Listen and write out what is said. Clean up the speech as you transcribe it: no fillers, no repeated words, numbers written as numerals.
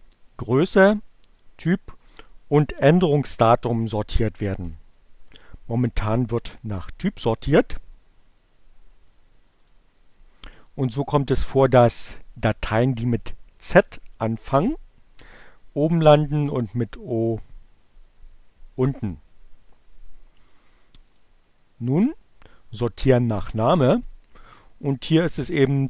Größe, Typ und Änderungsdatum sortiert werden. Momentan wird nach Typ sortiert. Und so kommt es vor, dass Dateien, die mit Z anfangen, oben landen und mit O unten. Nun sortieren nach Name und hier ist es eben